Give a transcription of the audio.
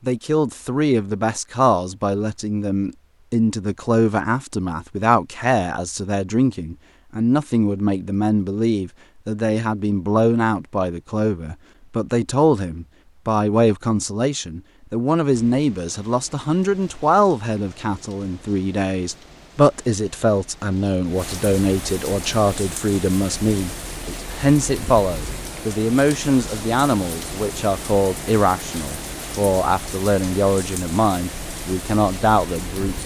They killed 3 of the best cars by letting them into the Clover aftermath without care as to their drinking, and nothing would make the men believe that they had been blown out by the Clover. But they told him, by way of consolation, that one of his neighbours had lost 112 head of cattle in 3 days. But is it felt and known what a donated or chartered freedom must mean? Hence it follows that the emotions of the animals, which are called irrational, for after learning the origin of mind, we cannot doubt that brutes